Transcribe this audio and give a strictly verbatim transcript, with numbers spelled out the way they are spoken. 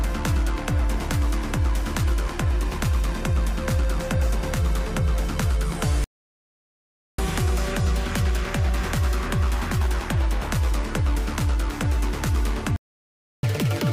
(no speech)